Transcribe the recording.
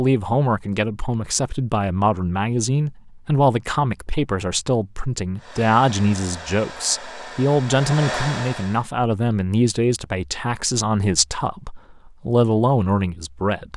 leave homework and get a poem accepted by a modern magazine, and while the comic papers are still printing Diogenes' jokes, the old gentleman couldn't make enough out of them in these days to pay taxes on his tub, let alone earning his bread.